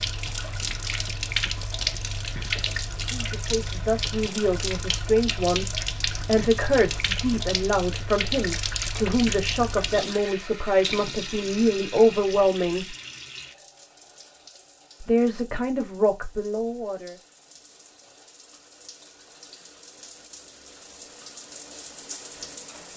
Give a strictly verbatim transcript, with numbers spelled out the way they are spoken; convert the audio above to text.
The face thus revealed was a strange one, and a curse deep and loud from him to whom the shock of that moment's surprise must have been nearly overwhelming. "There's a kind of rock below water."